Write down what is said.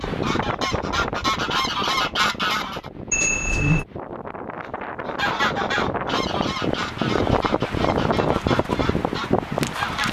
(no speech)